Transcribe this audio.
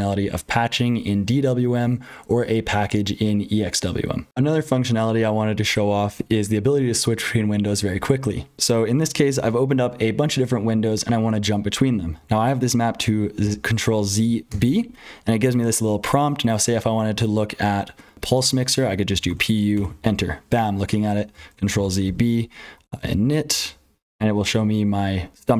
of patching in DWM or a package in EXWM. Another functionality I wanted to show off is the ability to switch between windows very quickly. So in this case, I've opened up a bunch of different windows and I want to jump between them. Now I have this map to Control ZB and it gives me this little prompt. Now say if I wanted to look at Pulse Mixer, I could just do PU, enter, bam, looking at it, Control ZB, init, and it will show me my stump